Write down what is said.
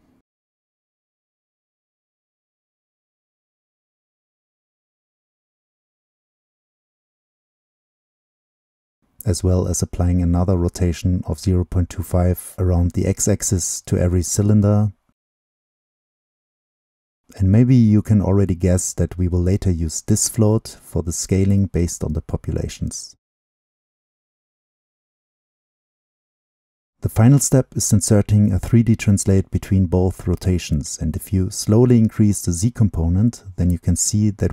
as well as applying another rotation of 0.25 around the x-axis to every cylinder. And maybe you can already guess that we will later use this float for the scaling based on the populations. The final step is inserting a 3D translate between both rotations, and if you slowly increase the Z component, then you can see that